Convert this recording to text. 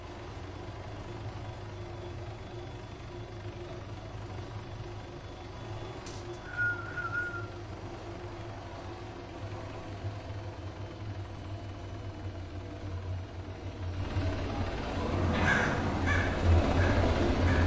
(no speech)